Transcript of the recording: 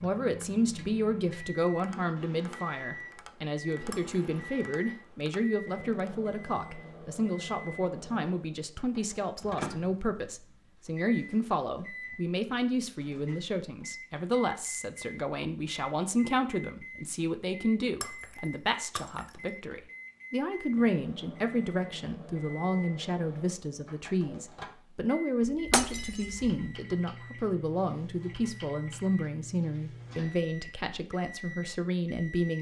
However, it seems to be your gift to go unharmed amid fire, and as you have hitherto been favored, Major, you have left your rifle at a cock. A single shot before the time would be just 20 scalps lost to no purpose. Singer, you can follow. We may find use for you in the shoutings. Nevertheless, said Sir Gawain, we shall once encounter them, and see what they can do, and the best shall have the victory. The eye could range in every direction through the long and shadowed vistas of the trees, but nowhere was any object to be seen that did not properly belong to the peaceful and slumbering scenery. In vain to catch a glance from her serene and beaming